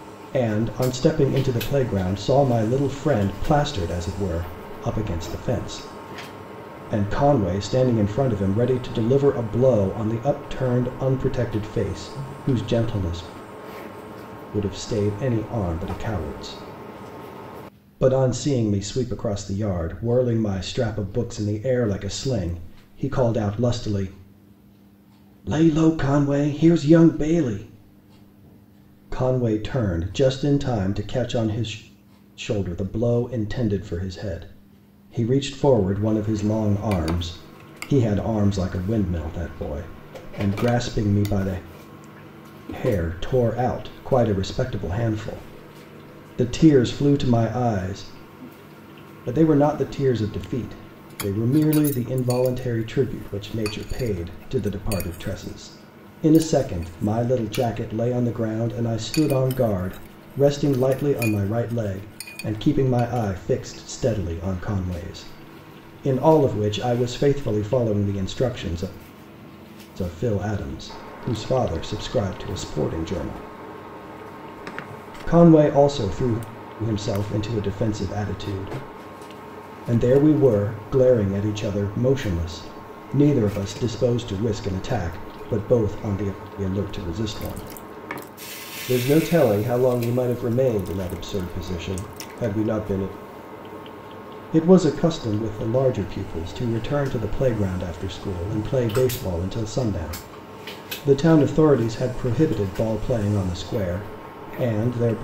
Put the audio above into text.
and, on stepping into the playground, saw my little friend plastered, as it were, up against the fence, and Conway standing in front of him ready to deliver a blow on the upturned, unprotected face, whose gentleness would have stayed any arm but a coward's. But on seeing me sweep across the yard, whirling my strap of books in the air like a sling, he called out lustily, "Lay low, Conway, here's young Bailey." Conway turned just in time to catch on his shoulder the blow intended for his head. He reached forward one of his long arms — he had arms like a windmill, that boy — and grasping me by the hair, tore out quite a respectable handful. The tears flew to my eyes, but they were not the tears of defeat. They were merely the involuntary tribute which nature paid to the departed tresses. In a second, my little jacket lay on the ground, and I stood on guard, resting lightly on my right leg, and keeping my eye fixed steadily on Conway's, in all of which I was faithfully following the instructions of Phil Adams, whose father subscribed to a sporting journal. Conway also threw himself into a defensive attitude, and there we were, glaring at each other, motionless, neither of us disposed to risk an attack, but both on the alert to resist one. There's no telling how long we might have remained in that absurd position, had we not been. It was a custom with the larger pupils to return to the playground after school and play baseball until sundown. The town authorities had prohibited ball playing on the square, and their